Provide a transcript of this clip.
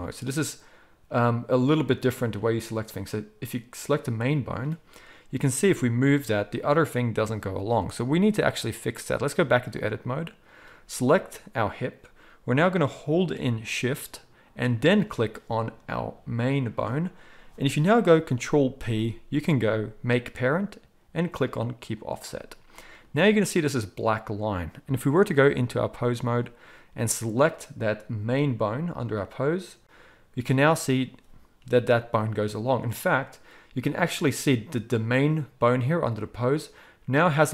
Right, so this is a little bit different the way you select things. So if you select the main bone, you can see if we move that, the other thing doesn't go along. So we need to actually fix that. Let's go back into edit mode, select our hip. We're now going to hold in Shift and then click on our main bone. And if you now go Control P, you can go make parent and click on keep offset. Now you're going to see this as black line. And if we were to go into our pose mode and select that main bone under our pose, you can now see that that bone goes along. In fact, you can actually see that the main bone here under the pose now has